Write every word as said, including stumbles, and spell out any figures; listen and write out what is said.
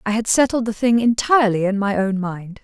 I had settled the thing entirely in my own mind.